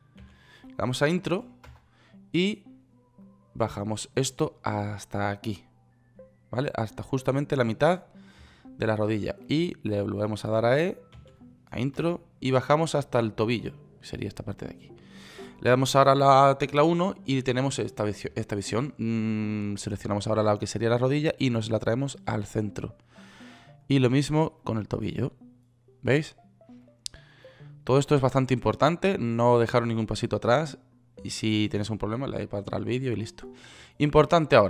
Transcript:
Damos a intro y bajamos esto hasta aquí, ¿vale? Hasta justamente la mitad de la rodilla. Y le volvemos a dar a E, a intro, y bajamos hasta el tobillo, que sería esta parte de aquí. Le damos ahora la tecla 1 y tenemos esta visión. Seleccionamos ahora lo que sería la rodilla y nos la traemos al centro. Y lo mismo con el tobillo. ¿Veis? Todo esto es bastante importante, no dejaron ningún pasito atrás. Y si tienes un problema, le doy para atrás el vídeo y listo. Importante ahora.